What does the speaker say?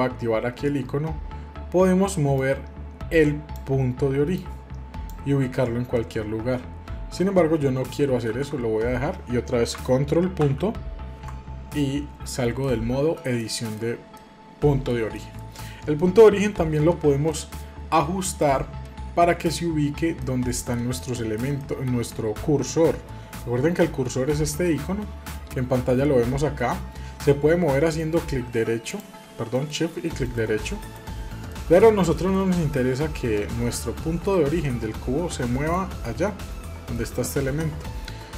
activar aquí el icono, podemos mover el punto de origen y ubicarlo en cualquier lugar. Sin embargo, yo no quiero hacer eso, lo voy a dejar y otra vez control punto y salgo del modo edición de punto de origen. El punto de origen también lo podemos ajustar para que se ubique donde están nuestros elementos, nuestro cursor. Recuerden que el cursor es este icono, que en pantalla lo vemos acá. Se puede mover haciendo shift y clic derecho, pero a nosotros no nos interesa que nuestro punto de origen del cubo se mueva allá donde está este elemento.